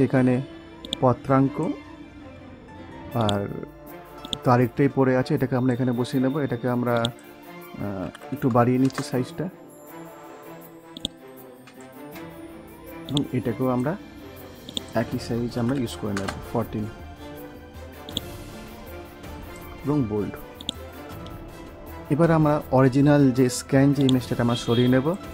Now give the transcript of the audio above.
এখানে পত্রাঙ্ক আর তারিখটাই পড়ে আছে, এটাকে আমরা এখানে বসিয়ে নেব। এটাকে আমরা একটু বাড়িয়ে নিচ্ছি সাইজটা, এবং এটাকেও আমরা একই সাইজ আমরা ইউজ করে নেব 14 এবং বোল্ড। এবার আমরা অরিজিনাল যে স্ক্যান যে ইমেজটা আমরা সরিয়ে নেব।